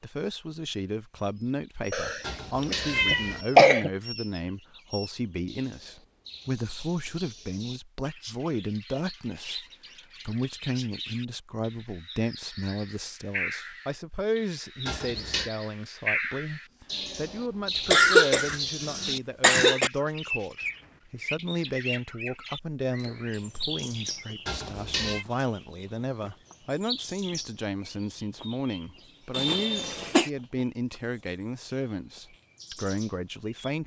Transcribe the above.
The first was a sheet of club notepaper, on which was written over and over the name Halsey B. Innes. Where the 4 should have been was black void and darkness, from which came the indescribable damp smell of the cellars. "I suppose," he said, scowling slightly, "that you would much prefer that he should not be the Earl of Dorincourt." He suddenly began to walk up and down the room, pulling his great moustache more violently than ever. I had not seen Mr. Jamieson since morning, but I knew he had been interrogating the servants. He was growing gradually fainter.